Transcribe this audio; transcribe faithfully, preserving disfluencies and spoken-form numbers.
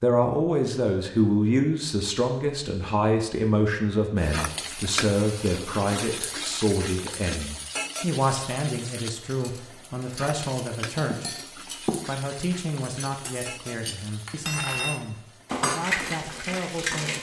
There are always those who will use the strongest and highest emotions of men to serve their private, sordid end. He was standing, it is true, on the threshold of a church, but her teaching was not yet clear to him. He somehow wrong. About that terrible thing